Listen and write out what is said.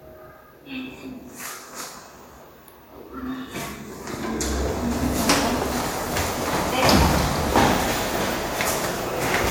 (no speech)